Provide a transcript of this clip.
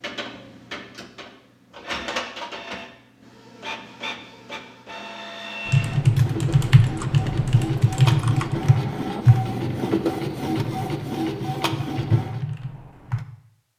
(no speech)